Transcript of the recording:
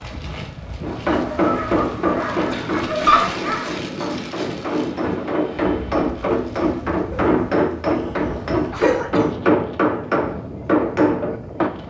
(no speech)